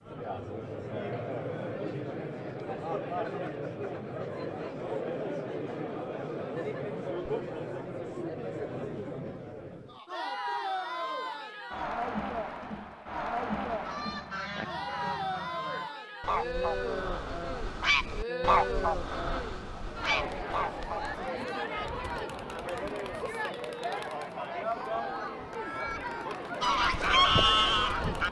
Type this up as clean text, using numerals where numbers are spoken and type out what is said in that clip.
(no speech)